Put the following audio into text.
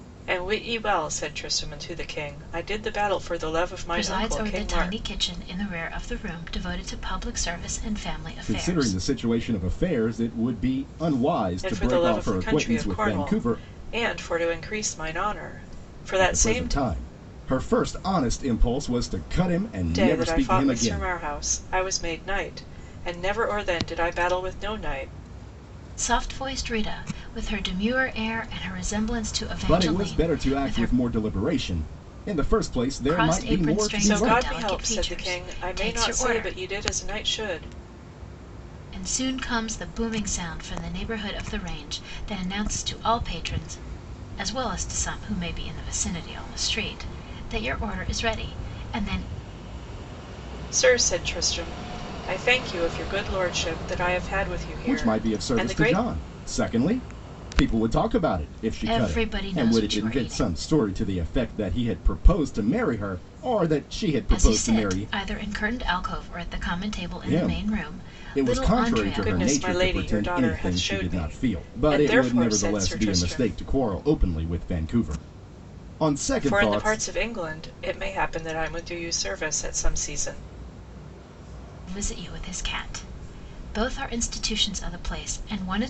And wit ye well, said Tristram unto the king, I did the battle for the love of mine uncle, King Mark. Presides over the tiny kitchen in the rear of the room devoted to public service and family affairs. Considering the situation of affairs, it would be unwise to break off her acquaintance with Vancouver. And for to increase mine honor. For that same time, her first honest impulse was to cut him and never speak to him again. Sir Marhaus, I was made knight, and never or then did I battle with no knight. Soft-voiced Rita, with her demure air and her resemblance to Evangeline. But it was better to act with more deliberation. In the first place, there might be more to So God me help, said the king, I may not say, but ye did as a knight should. And soon comes the booming sound from the neighborhood of the range that announces to all patrons, as well as to some who may be in the vicinity on the street, that your order is ready, and then... Sir, said Tristram, I thank you of your good lordship that I have had with you here. Which might be of service to John. Secondly, people would talk about it if she cut it, and would invent some story to the effect that he had proposed to marry her, or that she had proposed to marry either in curtained alcove or at the common table in the main room. It was contrary to her nature to pretend anything she did not feel, but it would nevertheless be a mistake to quarrel openly with Vancouver. On second thoughts, in the parts of England, it may happen that I would do you service at some season. Visit you with his cat. Both are institutions of the place, and one is